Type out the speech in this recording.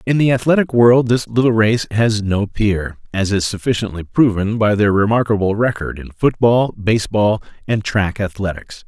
In the athletic world, this little race has no peer, as is sufficiently proven by their remarkable record in football, baseball, and track athletics.